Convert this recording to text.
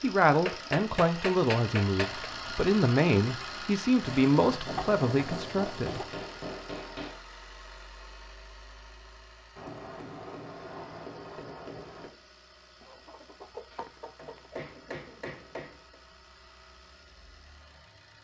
He rattled and clanked a little as he moved, but in the main he seemed to be most cleverly constructed.